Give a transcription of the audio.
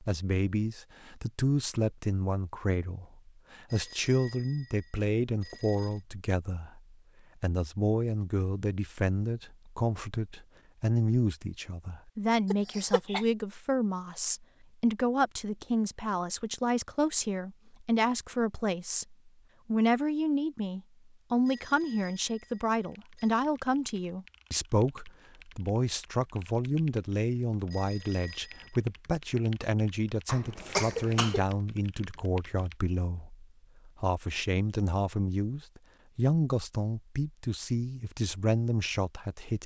As babies, the two slept in one cradle. As children, they played and quarreled together. And as boy and girl, they defended, comforted, and amused each other. Then make yourself a wig of fir moss, and go up to the king's palace, which lies close here, and ask for a place. Whenever you need me, only come here and shake the bridle, and I'll come to you." He spoke. The boy struck a volume that lay on the wide ledge with a petulant energy that sent it fluttering down into the courtyard below. Half ashamed and half amused, young Gaston peeped to see if this random shot had hit